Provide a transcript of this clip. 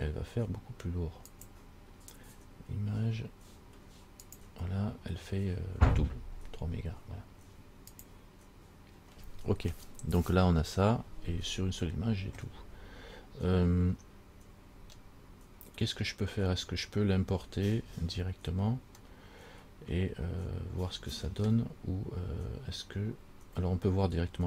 elle va faire beaucoup plus lourd. Image, voilà, elle fait le double, 3 mégas. Voilà. Ok, donc là on a ça, et sur une seule image j'ai tout. Qu'est-ce que je peux faire? Est-ce que je peux l'importer directement et voir ce que ça donne, ou est-ce que... Alors on peut voir directement